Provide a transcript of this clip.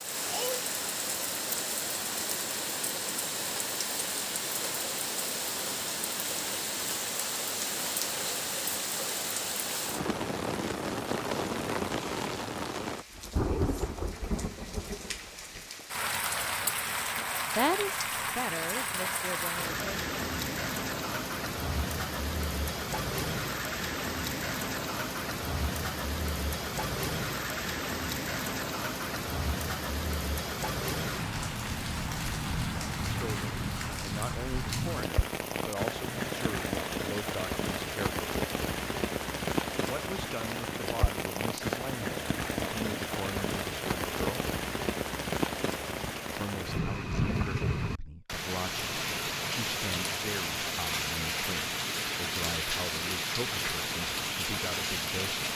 That is better, Mr. Wellington. Children, and not only the coroner, but also the jury, those documents carefully. What was done with the body of Mrs. Langdon? Only the coroner knew this young girl. Colonel's Alexander Oblachi. She stands very high in the print. They drive powder with coca person if he got a big dose of it.